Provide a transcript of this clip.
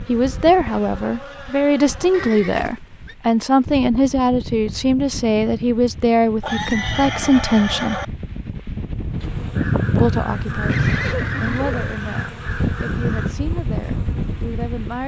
He was there, however, very distinctly there, and something in his attitude seemed to say that he was there with a complex intention. Volta occupied. And whether or no, if you had seen her there, you would have admired